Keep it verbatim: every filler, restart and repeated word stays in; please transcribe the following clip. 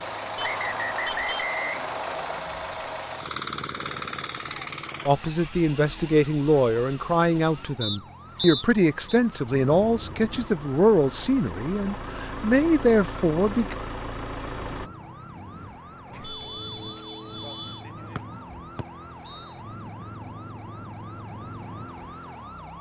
opposite the investigating lawyer and crying out to them. Appear pretty extensively in all sketches of rural scenery and may therefore be...